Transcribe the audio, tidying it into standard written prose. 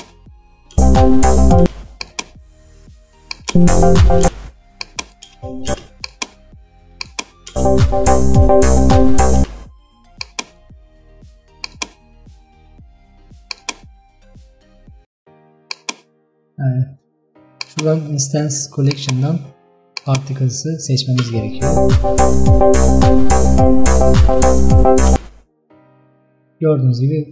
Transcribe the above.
Şuradan Instance Collection'dan Particles'ı seçmemiz gerekiyor. Gördüğünüz gibi